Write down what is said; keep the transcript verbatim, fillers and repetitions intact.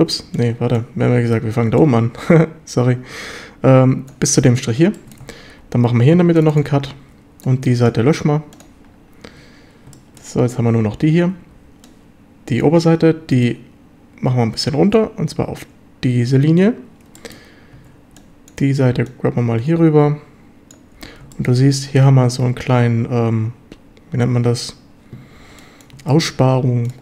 Ups, nee, warte. Wir haben ja gesagt, wir fangen da oben an. Sorry. Ähm, bis zu dem Strich hier. Dann machen wir hier in der Mitte noch einen Cut. Und die Seite löschen wir. So, jetzt haben wir nur noch die hier. Die Oberseite, die machen wir ein bisschen runter. Und zwar auf diese Linie. Die Seite graben wir mal hier rüber. Und du siehst, hier haben wir so einen kleinen, ähm, wie nennt man das? Aussparung,